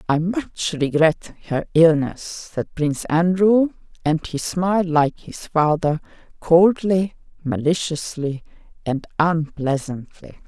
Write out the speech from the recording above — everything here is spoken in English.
I much regret her illness, said Prince Andrew, and he smiled like his father, coldly, maliciously, and unpleasantly.